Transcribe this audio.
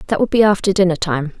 That would be after dinner time.